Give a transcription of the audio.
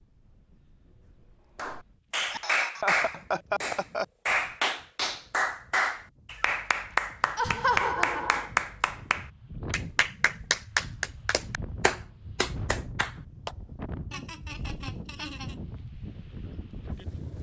(no speech)